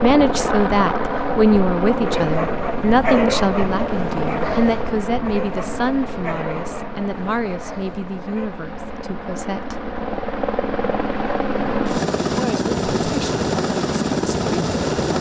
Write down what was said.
Manage so that, when you are with each other, nothing shall be lacking to you, and that Cosette may be the sun for Marius, and that Marius may be the universe to Cosette.